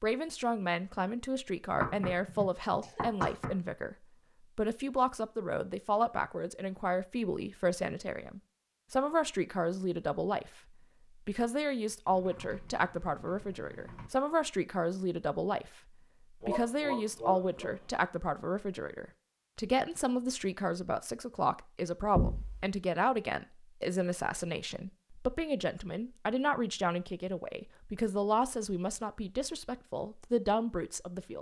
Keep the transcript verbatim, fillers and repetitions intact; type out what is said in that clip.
Brave and strong men climb into a streetcar, and they are full of health and life and vigor. But a few blocks up the road, they fall out backwards and inquire feebly for a sanitarium. Some of our streetcars lead a double life, because they are used all winter to act the part of a refrigerator. Some of our streetcars lead a double life, because they are used all winter to act the part of a refrigerator. To get in some of the streetcars about six o'clock is a problem, and to get out again is an assassination. But being a gentleman, I did not reach down and kick it away, because the law says we must not be disrespectful to the dumb brutes of the field.